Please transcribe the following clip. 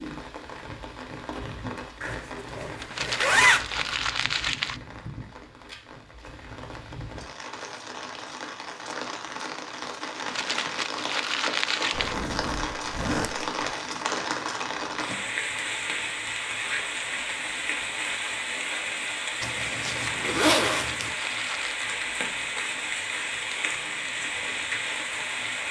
(no speech)